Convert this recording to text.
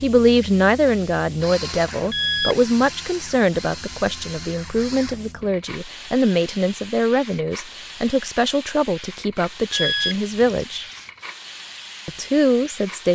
He believed neither in God nor the devil, but was much concerned about the question of the improvement of the clergy and the maintenance of their revenues, and took special trouble to keep up the church in his village. "Too," said